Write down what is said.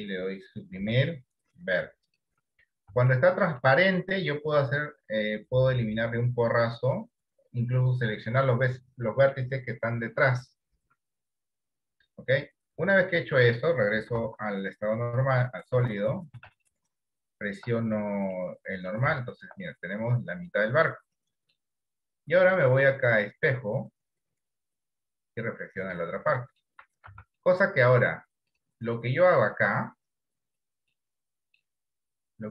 y le doy suprimir, ver. Cuando está transparente, yo puedo eliminarle un porrazo, incluso seleccionar los vértices que están detrás. ¿Ok? Una vez que he hecho eso, regreso al estado normal, al sólido, presiono el normal, entonces mira, tenemos la mitad del barco. Y ahora me voy acá a espejo y reflexiona en la otra parte. Cosa que ahora, lo que yo hago acá,